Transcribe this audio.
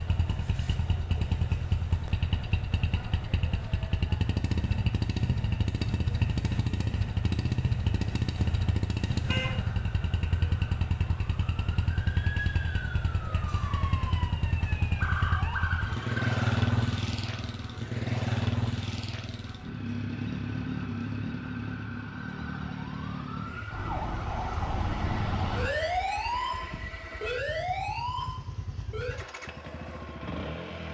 (no speech)